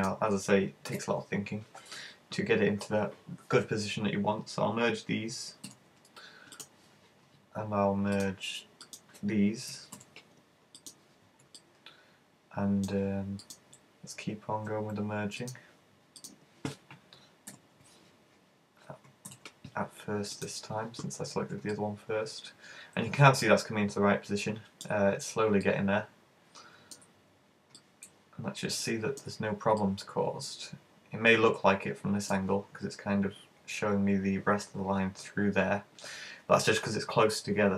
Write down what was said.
As I say, it takes a lot of thinking to get it into that good position that you want. So I'll merge these, and I'll merge these, and let's keep on going with the merging. At first this time, since I selected the other one first, and you can't see that's coming into the right position. It's slowly getting there, and let's just see that there's no problems caused. It may look like it from this angle because it's kind of showing me the rest of the line through there. That's just because it's close together.